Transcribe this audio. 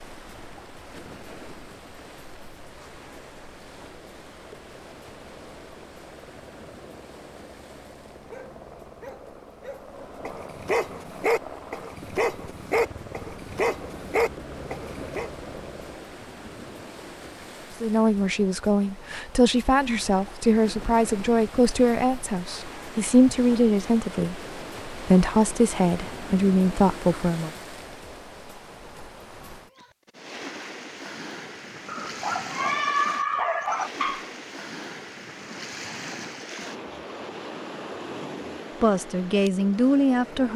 Knowing where she was going, till she found herself, to her surprise and joy, close to her aunt's house. He seemed to read it attentively, then tossed his head and remained thoughtful for a moment. Buster, gazing dully after